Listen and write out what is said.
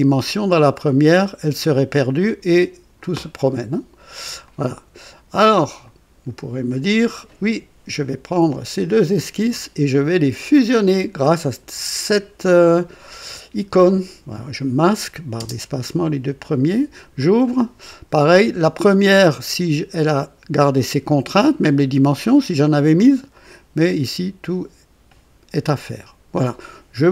dimension. Dans la première, elle serait perdue et tout se promène. Hein. Voilà. Alors, vous pourrez me dire, oui, je vais prendre ces deux esquisses et je vais les fusionner grâce à cette icône. Voilà, je masque, barre d'espacement, les deux premiers, j'ouvre. Pareil, la première, si elle a gardé ses contraintes, même les dimensions, si j'en avais mises, mais ici, tout est à faire. Voilà.